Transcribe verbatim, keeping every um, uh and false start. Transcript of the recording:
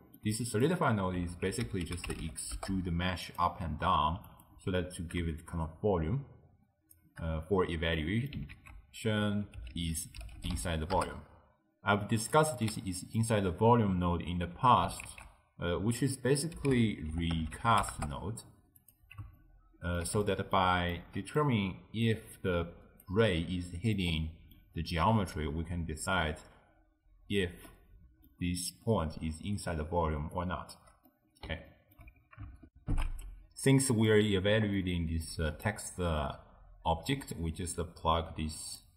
This solidified node is basically just the extrude the mesh up and down so that to give it kind of volume. Uh, for evaluation is inside the volume. I've discussed this is inside the volume node in the past, uh, which is basically recast node. Uh, so that by determining if the ray is hitting the geometry, we can decide if this point is inside the volume or not. Okay. Since we are evaluating this uh, text uh, object, we just uh, plug this